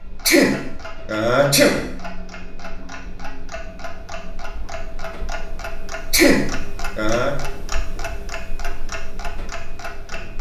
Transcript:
(no speech)